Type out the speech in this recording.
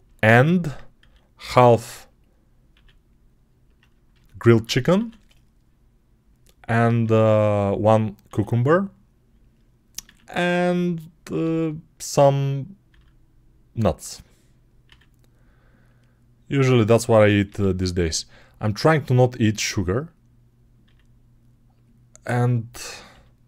and half grilled chicken and 1 cucumber and some nuts. Usually that's what I eat these days. I'm trying to not eat sugar, and